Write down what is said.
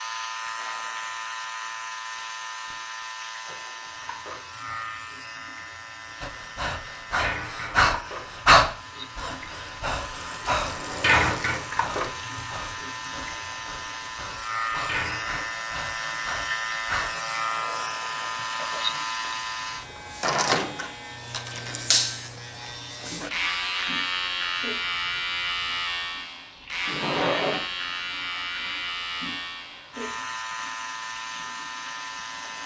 (no speech)